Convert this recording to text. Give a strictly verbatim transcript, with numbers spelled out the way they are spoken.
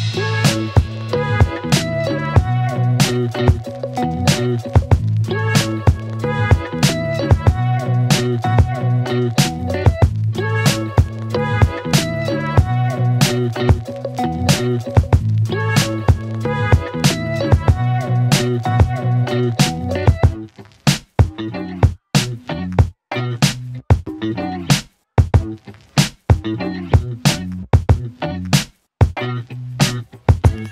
(no speech)